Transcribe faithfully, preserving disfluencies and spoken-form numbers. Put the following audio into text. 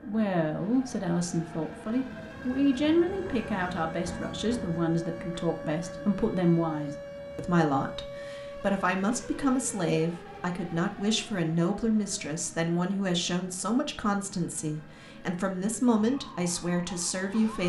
Well, said Alison thoughtfully, we generally pick out our best rushers, the ones that can talk best, and put them wise. With my lot. But if I must become a slave, I could not wish for a nobler mistress than one who has shown so much constancy, and from this moment I swear to serve you faithfully.